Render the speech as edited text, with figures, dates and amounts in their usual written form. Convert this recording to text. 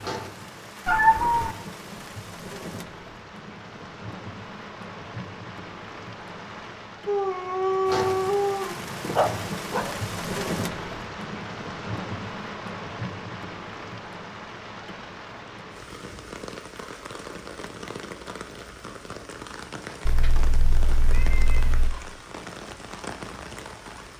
(no speech)